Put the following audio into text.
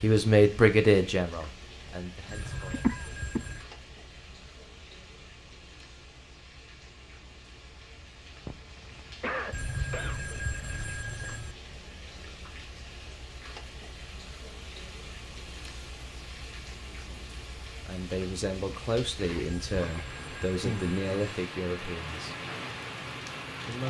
He was made Brigadier General, and henceforth... and they resemble closely in turn those of the Neolithic Europeans.